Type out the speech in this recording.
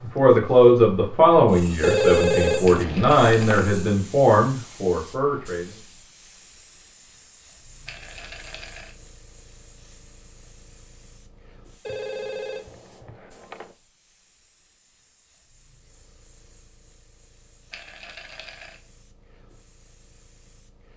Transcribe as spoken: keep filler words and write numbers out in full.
Before the close of the following year, seventeen forty-nine, there had been formed for fur trading.